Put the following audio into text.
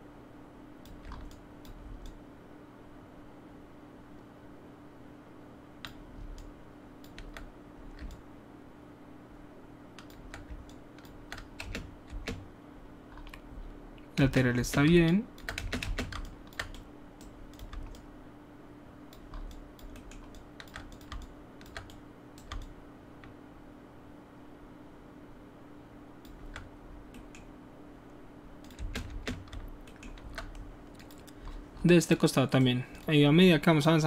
Lateral está bien. De este costado también. Ahí a medida que vamos avanzando